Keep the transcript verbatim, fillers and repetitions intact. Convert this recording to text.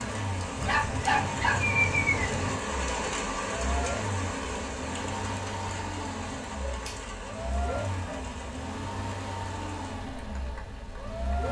(no speech)